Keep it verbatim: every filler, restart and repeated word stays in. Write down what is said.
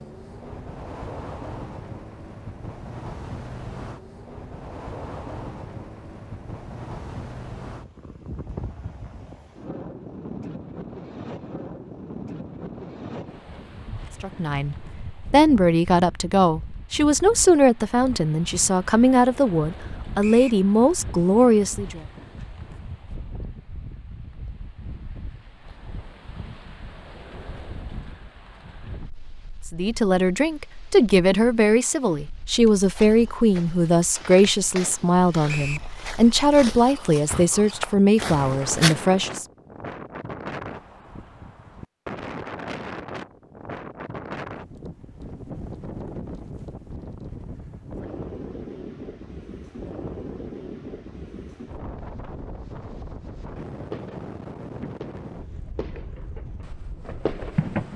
Struck nine. Then Birdie got up to go. She was no sooner at the fountain than she saw coming out of the wood a lady most gloriously dressed. Thee to let her drink, to give it her very civilly. She was a fairy queen who thus graciously smiled on him, and chattered blithely as they searched for mayflowers in the fresh